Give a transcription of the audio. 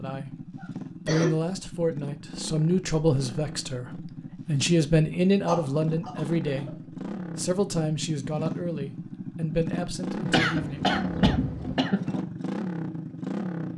During the last fortnight, some new trouble has vexed her, and she has been in and out of London every day. Several times she has gone out early and been absent until evening.